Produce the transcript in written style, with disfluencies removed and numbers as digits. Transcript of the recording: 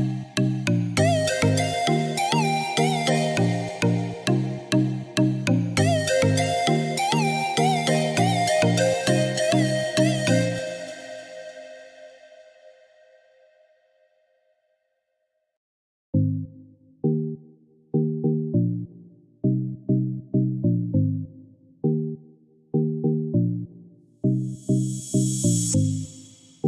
(no speech)